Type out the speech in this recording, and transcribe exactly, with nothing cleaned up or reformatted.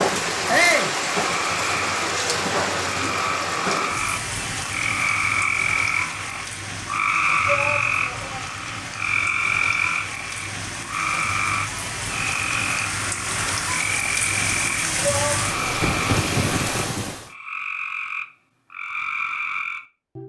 Hey!